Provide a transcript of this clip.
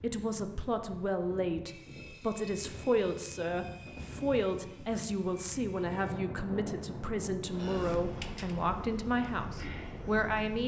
It was a plot well laid, but it is foiled, sir. Foiled, as you will see when I have you committed to prison tomorrow. And walked into my house, where I immediately